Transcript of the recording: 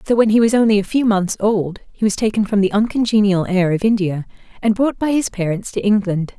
So when he was only a few months old, he was taken from the uncongenial air of India and brought by his parents to England.